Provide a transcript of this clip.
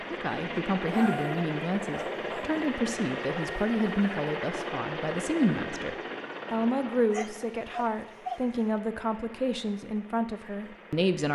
Hawkeye, who comprehended their meaning glances, turned and perceived that his party had been followed thus far by the singing master. Elma grew sick at heart, thinking of the complications in front of her. Knaves in